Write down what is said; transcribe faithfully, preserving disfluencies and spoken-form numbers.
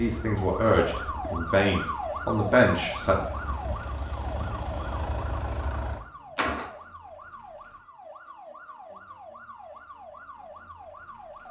These things were urged in vain. On the bench sat...